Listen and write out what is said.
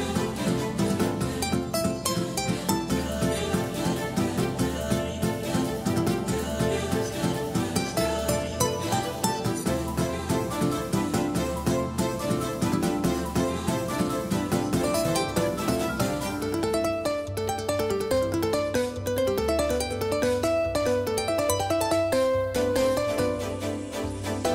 (no speech)